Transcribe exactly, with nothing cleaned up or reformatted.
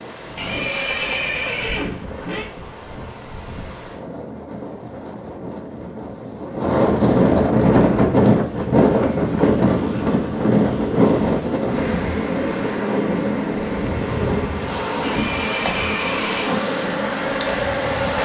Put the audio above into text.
(no speech)